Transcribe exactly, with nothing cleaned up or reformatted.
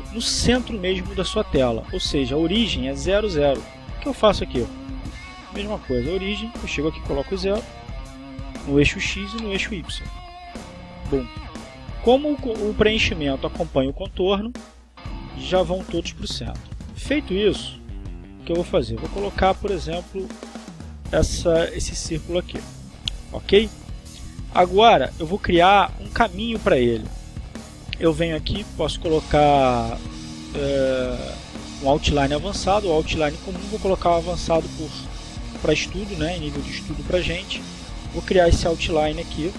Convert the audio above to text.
no centro mesmo da sua tela, ou seja, a origem é zero, zero. O que eu faço aqui? Mesma coisa, a origem, eu chego aqui e coloco zero no eixo X e no eixo Y. Bom, como o preenchimento acompanha o contorno, já vão todos para o centro. Feito isso, o que eu vou fazer? Vou colocar, por exemplo, essa, esse círculo aqui, ok? Agora eu vou criar um caminho para ele. Eu venho aqui, posso colocar é, um outline avançado, ou outline comum, vou colocar o avançado para estudo, né, nível de estudo para gente. Vou criar esse outline aqui,